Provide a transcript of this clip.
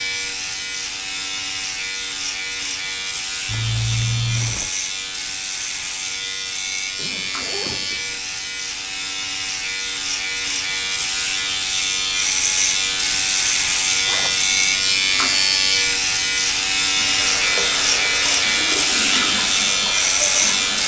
(no speech)